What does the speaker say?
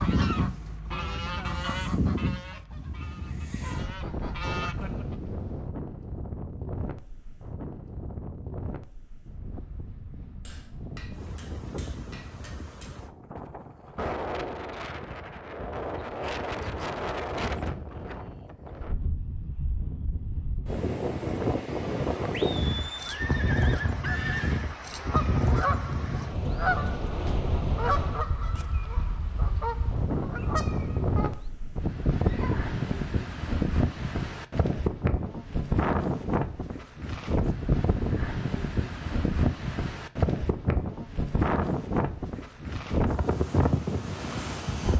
(no speech)